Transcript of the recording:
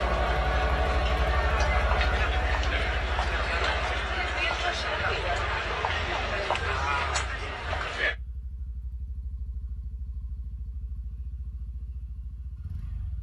(no speech)